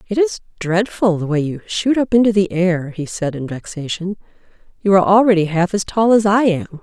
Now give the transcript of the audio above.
"It is dreadful the way you shoot up into the air," he said in vexation. "You are already half as tall as I am."